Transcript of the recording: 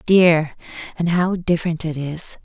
dear, and how different it is.